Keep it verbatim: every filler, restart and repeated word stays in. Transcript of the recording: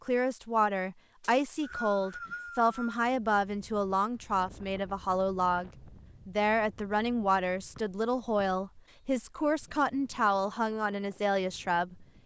clearest water, icy cold, fell from high above into a long trough made of a hollow log. There at the running water stood little Hoyle. His coarse cotton towel hung on an azalea shrub.